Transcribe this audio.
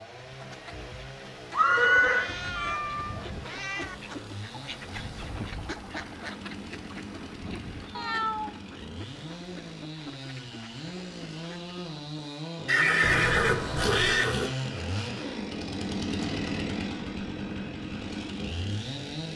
(no speech)